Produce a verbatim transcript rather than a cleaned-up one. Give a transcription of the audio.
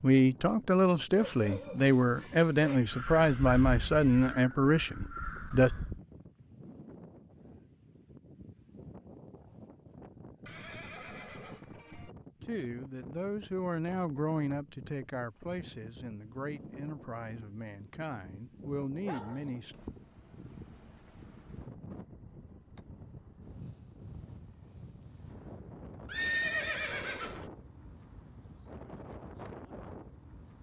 We talked a little stiffly. They were evidently surprised by my sudden apparition. Thus Two, that those who are now growing up to take our places in the great enterprise of mankind will need many